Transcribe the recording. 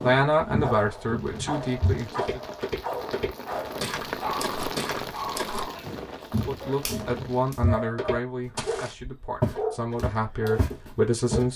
Lana and the bastard were too deeply into it. But looked at one another gravely as she departed, somewhat happier with the citizens